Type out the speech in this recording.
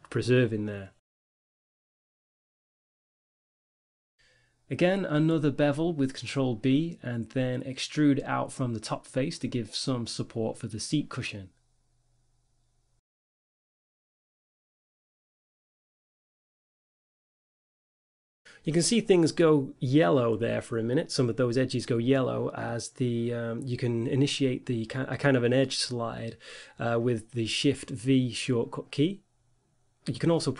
preserving there. Again, another bevel with Ctrl B and then extrude out from the top face to give some support for the seat cushion. You can see things go yellow there for a minute. Some of those edges go yellow as the you can initiate a kind of an edge slide with the Shift V shortcut key. You can also